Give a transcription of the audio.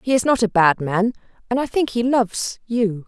He is not a bad man, and I think he loves you.